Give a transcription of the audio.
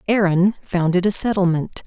Aaron founded a settlement.